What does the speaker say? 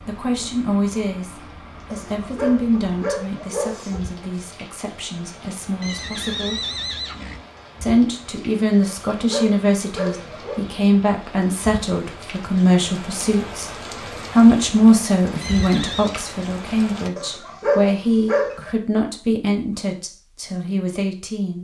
The question always is, has everything been done to make the sufferings of these exceptions as small as possible? Sent to even the Scottish universities, he came back unsettled for commercial pursuits. How much more so if he went to Oxford or Cambridge, where he could not be entered till he was 18.